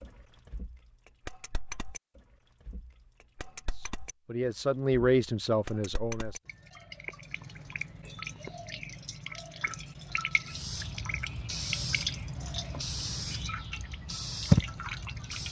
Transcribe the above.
But he had suddenly raised himself in his own estimation.